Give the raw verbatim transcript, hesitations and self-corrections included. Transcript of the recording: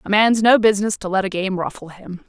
A man's no business to let a game ruffle him.